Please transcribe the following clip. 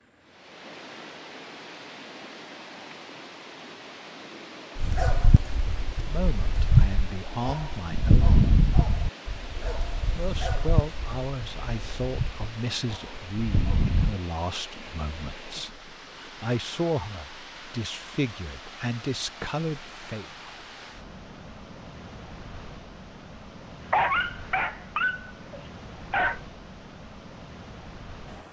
Moment I am beyond my own. Those 12 hours I thought of Mrs. Reed in her last moments. I saw her disfigured and discoloured face.